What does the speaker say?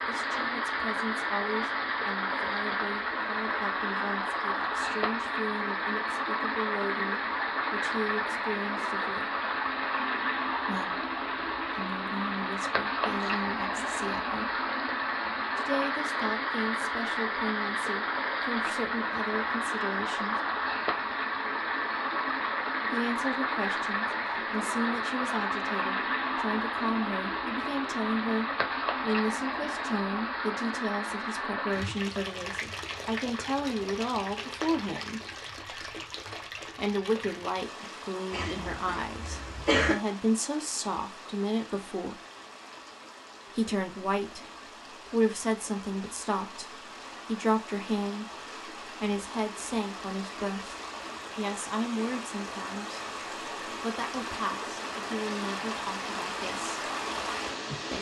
Despite its presence always invariably called up in Vronsky that strange feeling of inexplicable loathing which he had experienced of late. "When?" he murmured in a whisper, gazing in ecstasy at her. Today this thought gained special poignancy from certain other considerations. He answered her questions, and seeing that she was agitated, trying to calm her, he began telling her, in the simplest tone, the details of his preparation for the races. "I can tell you it all beforehand." And a wicked light gleamed in her eyes that had been so soft a minute before. He turned white, would have said something, but stopped. He dropped her hand, and his head sank on his breast. "Yes, I am worried sometimes, but that will pass if you will never talk about this."